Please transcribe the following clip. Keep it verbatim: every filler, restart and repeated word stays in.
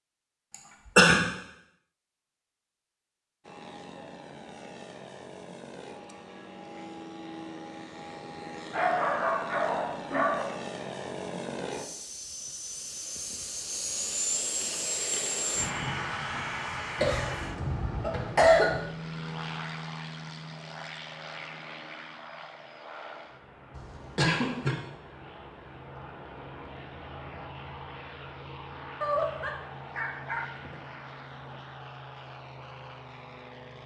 (no speech)